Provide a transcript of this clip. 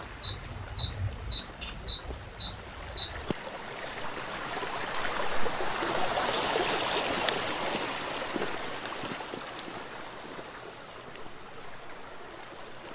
(no speech)